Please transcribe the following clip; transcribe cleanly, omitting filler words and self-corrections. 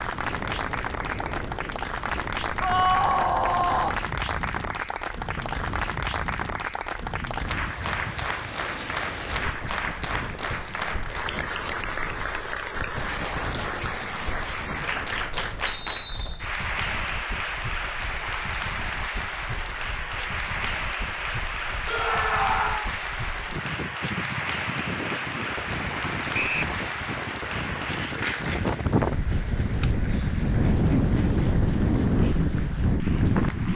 (no speech)